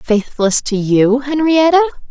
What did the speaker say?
Faithless to you, Henrietta?